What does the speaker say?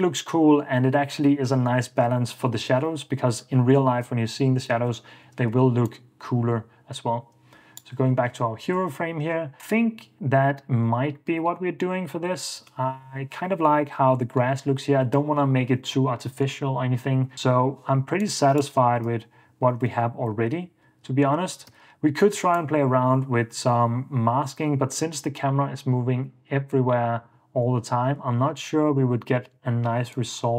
It looks cool, and it actually is a nice balance for the shadows, because in real life, when you're seeing the shadows, they will look cooler as well. So going back to our hero frame here, I think that might be what we're doing for this. I kind of like how the grass looks here. I don't want to make it too artificial or anything. So I'm pretty satisfied with what we have already, to be honest. We could try and play around with some masking, but since the camera is moving everywhere all the time, I'm not sure we would get a nice result